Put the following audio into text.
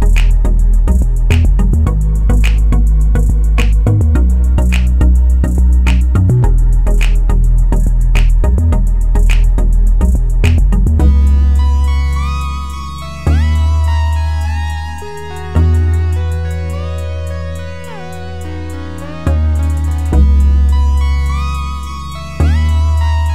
(no speech)